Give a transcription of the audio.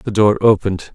The door opened.